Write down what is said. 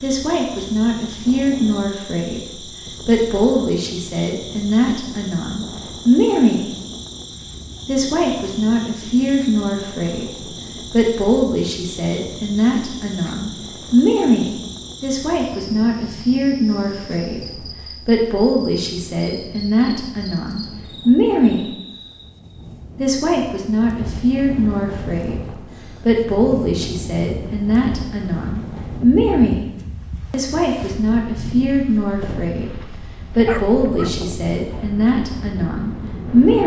His wife was not afeard nor afraid, but boldly she said, and that anon, "Marry!" His wife was not afeard nor afraid, but boldly she said, and that anon, "Marry!" His wife was not afeard nor afraid, but boldly she said, and that anon, "Marry!" His wife was not afeard nor afraid, but boldly she said, and that anon, "Marry!" His wife was not afeard nor afraid, but boldly she said, and that anon, "Marry!"